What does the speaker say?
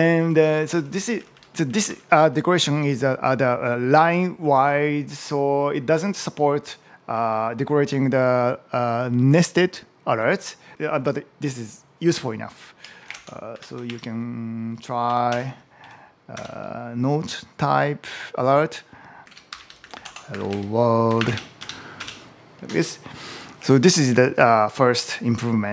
And so this decoration is the line wide, so it doesn't support decorating the nested alerts, but this is useful enough. So you can try note type alert. Hello world. Like this. So this is the first improvement.